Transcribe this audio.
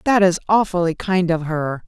That is awfully kind of her.